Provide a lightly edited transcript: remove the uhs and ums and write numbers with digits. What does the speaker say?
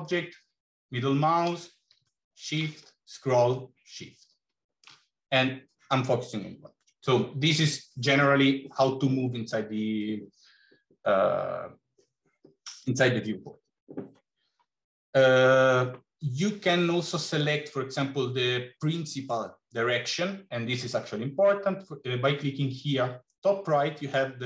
object, middle mouse, shift, scroll, shift. And I'm focusing on one. So this is generally how to move inside the viewport. You can also select, for example, the principal direction, and this is actually important. By clicking here, top right, you have